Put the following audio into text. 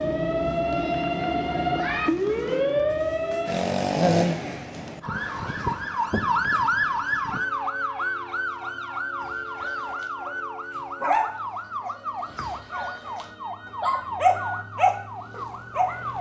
(no speech)